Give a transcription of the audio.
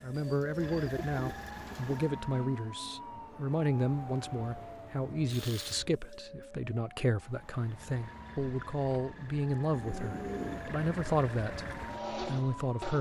I remember every word of it now, and will give it to my readers, reminding them, once more, how easy it is to skip it if they do not care for that kind of thing. People would call being in love with her, but I never thought of that. I only thought of her.